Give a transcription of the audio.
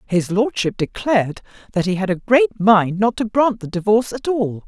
His lordship declared that he had a great mind not to grant the divorce at all.